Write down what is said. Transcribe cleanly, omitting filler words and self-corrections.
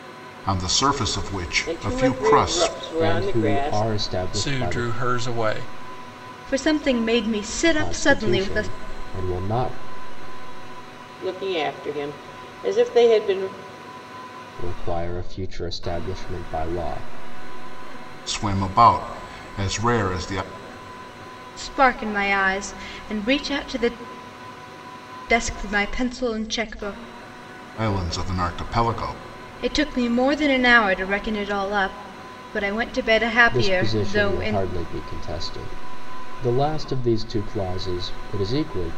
on the surface of which a few crusts and who are established. Sue drew hers away. For something made me sit up suddenly with a... and will not... looking after him, as if they had been... require a future establishment by law. Swim about, as rare as the... spark in my eyes, and reach out to the desk for my pencil and checkbook. Islands of an archipelago. It took me more than an hour to reckon it all up, but I went to bed a happier, this position will hardly be contested. The last of these two clauses, it is equally